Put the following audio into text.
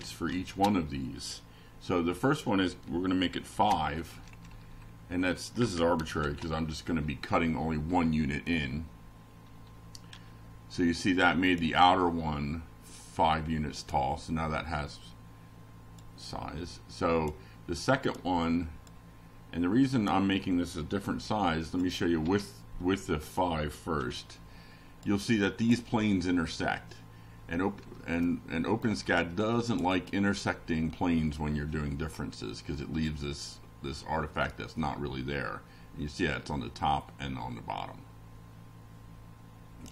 for each one of these. So the first one is we're going to make it 5, and this is arbitrary because I'm just going to be cutting only one unit in. So you see that made the outer one 5 units tall, so now that has size. So the second one, and the reason I'm making this a different size, let me show you with the 5 first. You'll see that these planes intersect, and OpenSCAD doesn't like intersecting planes when you're doing differences because it leaves this artifact that's not really there. You see that it's on the top and on the bottom.